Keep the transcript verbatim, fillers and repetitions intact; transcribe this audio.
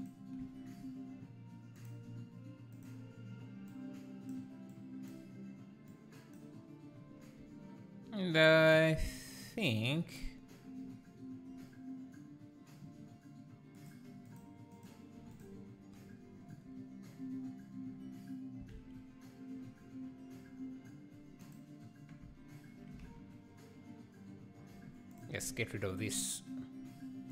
And I think yes, get rid of this.